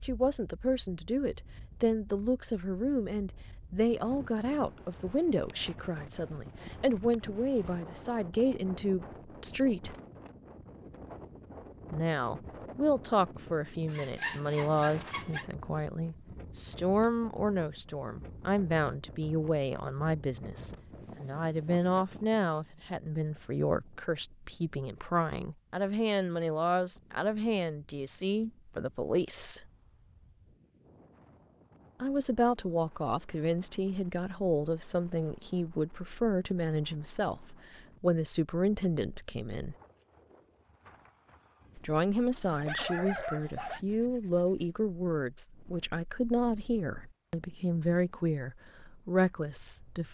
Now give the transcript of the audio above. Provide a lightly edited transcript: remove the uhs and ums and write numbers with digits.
she wasn't the person to do it. Then the looks of her room, and they all got out of the window," she cried suddenly, "and went away by the side gate into street." "Now we'll talk for a few minutes, Moneylaws," he said quietly. "Storm or no storm, I'm bound to be away on my business, and I'd have been off now if it hadn't been for your cursed peeping and prying. Out of hand, Moneylaws, out of hand, d'ye see, for the police!" I was about to walk off, convinced he had got hold of something he would prefer to manage himself, when the superintendent came in. Drawing him aside, she whispered a few low eager words which I could not hear. It became very queer, reckless, defiant.